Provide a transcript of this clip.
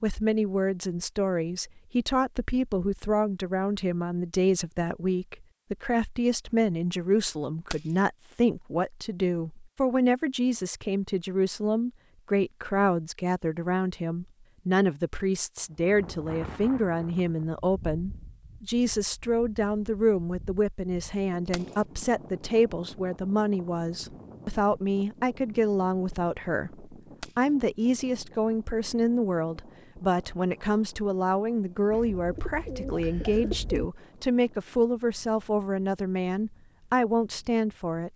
With many words and stories, he taught the people who thronged around him on the days of that week. The craftiest men in Jerusalem could not think what to do. For whenever Jesus came to Jerusalem, great crowds gathered around him. None of the priests dared to lay a finger on him in the open. Jesus strode down the room with the whip in his hand and upset the tables where the money was. Without me, I could get along without her. I'm the easiest going person in the world, but when it comes to allowing the girl you are practically engaged to make a fool of herself over another man, I won't stand for it.